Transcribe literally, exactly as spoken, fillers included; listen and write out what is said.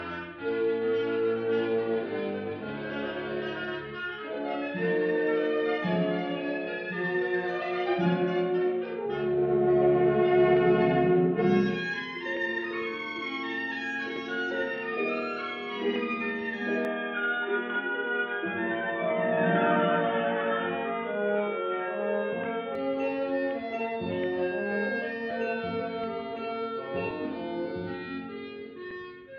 (no speech)